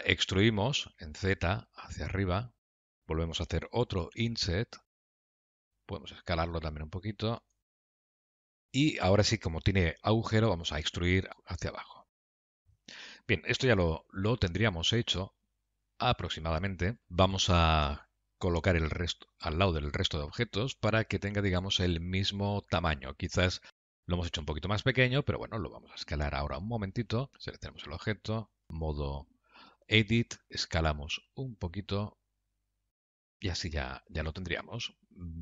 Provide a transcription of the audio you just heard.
extruimos en Z hacia arriba, volvemos a hacer otro inset, podemos escalarlo también un poquito, y ahora sí, como tiene agujero, vamos a extruir hacia abajo. Bien, esto ya lo tendríamos hecho aproximadamente. Vamos a colocar el resto al lado del resto de objetos para que tenga, digamos, el mismo tamaño. Quizás lo hemos hecho un poquito más pequeño, pero bueno, lo vamos a escalar ahora un momentito. Seleccionamos el objeto, modo Edit, escalamos un poquito y así ya lo tendríamos.